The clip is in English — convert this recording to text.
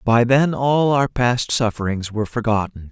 By then all our past sufferings were forgotten.